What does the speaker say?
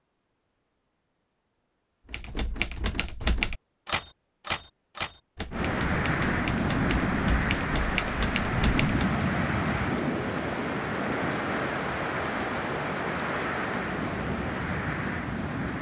(no speech)